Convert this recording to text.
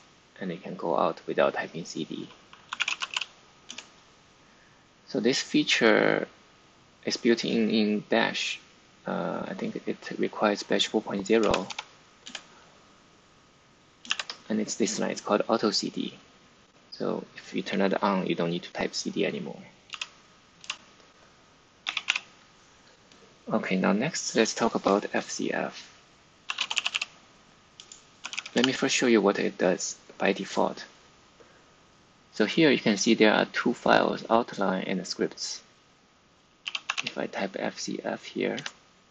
and it can go out without typing CD. So this feature is built in Bash. I think it requires Bash 4.0, and it's this line. It's called Auto CD. So if you turn it on, you don't need to type CD anymore. Okay, now next let's talk about FZF. Let me first show you what it does by default. So here you can see there are two files, outline and scripts. If I type FZF here,